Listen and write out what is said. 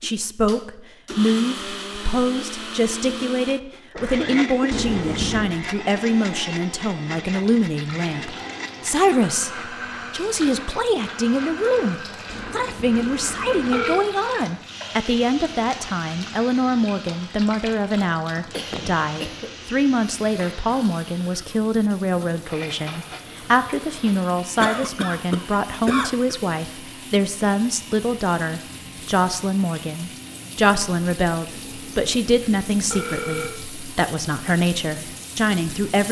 She spoke, moved, posed, gesticulated, with an inborn genius shining through every motion and tone like an illuminating lamp. Cyrus! Josie is play-acting in the room, laughing and reciting and going on. At the end of that time, Eleanor Morgan, the mother of an hour, died. 3 months later, Paul Morgan was killed in a railroad collision. After the funeral, Cyrus Morgan brought home to his wife their son's little daughter, Jocelyn Morgan. Jocelyn rebelled, but she did nothing secretly. That was not her nature. Shining through every